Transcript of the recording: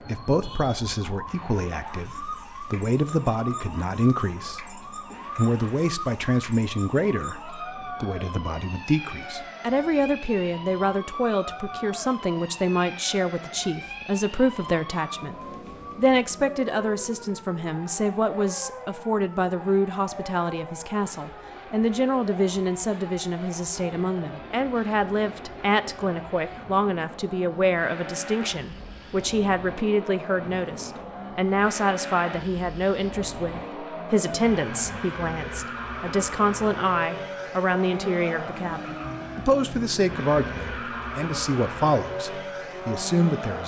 If both processes were equally active, the weight of the body could not increase, and were the waste by transformation greater, the weight of the body would decrease. At every other period, they rather toiled to procure something which they might share with the chief, as a proof of their attachment, than expected other assistance from him, save what was afforded by the rude hospitality of his castle, and the general division and subdivision of his estate among them. Edward had lived at Glennaquoich long enough to be aware of a distinction which he had repeatedly heard noticed, and now satisfied that he had no interest with his attendants, he glanced a disconsolate eye around the interior of the cabin. Suppose, for the sake of argument, and to see what follows, we assume that there is